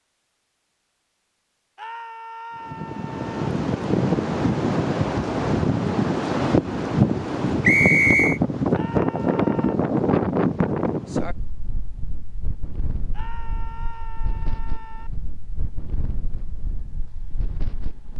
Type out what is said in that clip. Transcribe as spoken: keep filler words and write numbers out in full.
Sorry.